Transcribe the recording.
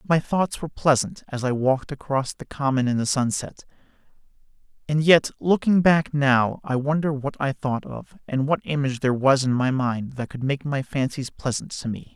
My thoughts were pleasant as I walked across the common in the sunset. And yet, looking back now, I wonder what I thought of, and what image there was in my mind that could make my fancies pleasant to me.